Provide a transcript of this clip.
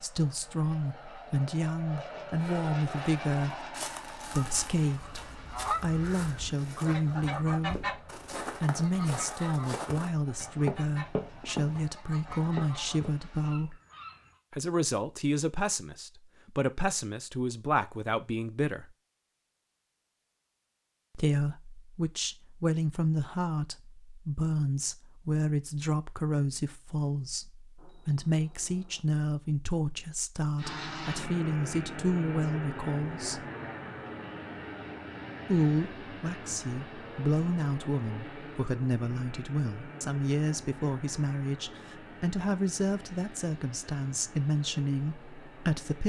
still strong and young and warm with vigour, though scathed, I long shall greenly grow, and many a storm of wildest rigour shall yet break o'er my shivered bow. As a result, he is a pessimist, but a pessimist who is black without being bitter. Tear, which, welling from the heart, burns where its drop corrosive falls, and makes each nerve in torture start at feelings it too well recalls. Ool, waxy, blown-out woman, who had never learnt it well some years before his marriage, and to have reserved that circumstance in mentioning, at the